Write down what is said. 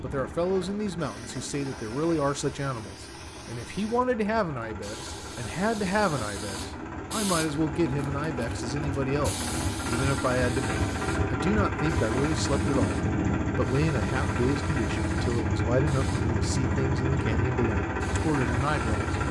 But there are fellows in these mountains who say that there really are such animals. And if he wanted to have an ibex, and had to have an ibex, I might as well get him an ibex as anybody else, even if I had to pay. I do not think I really slept at all, but lay in a half-dazed condition until it was light enough for me to see things in the canyon below. Ordered an ibex.